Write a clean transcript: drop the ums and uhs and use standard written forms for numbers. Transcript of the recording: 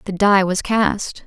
The die was cast.